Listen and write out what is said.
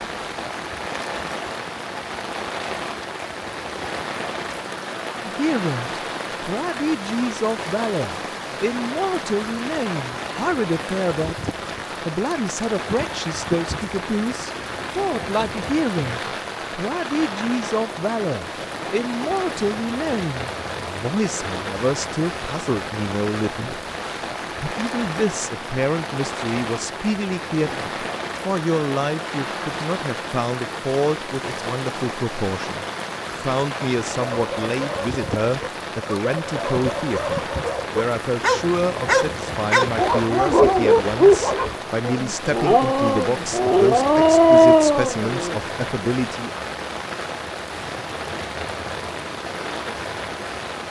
Hero, prodigies of valor, immortal name, hurried a Fairbat. The bloody son of wretches, those kickapoos, fought like a hero. Prodigies of valor, immortal name. Voice, however, still puzzled me no little. But even this apparent mystery was speedily cleared up. For your life you could not have found a fault with its wonderful proportion. Found me a somewhat late visitor at the Rentipole Theatre, where I felt sure of satisfying my curiosity at once by merely stepping into the box of those exquisite specimens of affability